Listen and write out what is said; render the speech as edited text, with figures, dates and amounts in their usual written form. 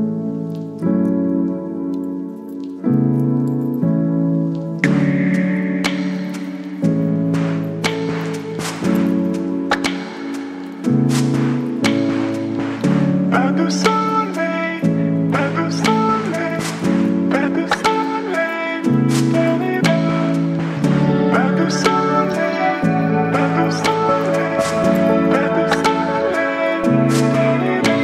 (no speech)